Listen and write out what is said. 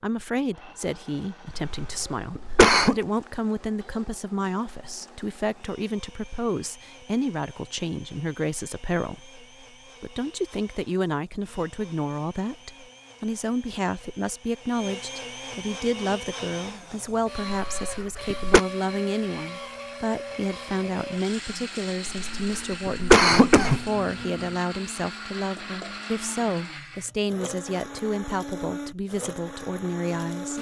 "I'm afraid," said he, attempting to smile, "that it won't come within the compass of my office to effect or even to propose any radical change in Her Grace's apparel. But don't you think that you and I can afford to ignore all that?" On his own behalf, it must be acknowledged that he did love the girl, as well perhaps as he was capable of loving anyone. But he had found out many particulars as to Mr. Wharton's mind before he had allowed himself to love her. If so, the stain was as yet too impalpable to be visible to ordinary eyes.